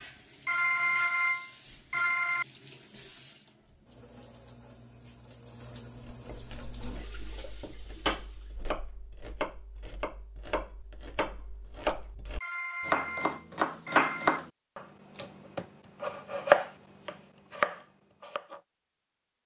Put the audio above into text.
(no speech)